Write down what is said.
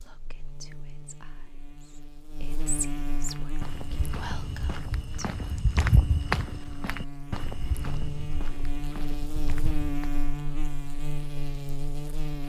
Look into its eyes. It sees what you welcome to.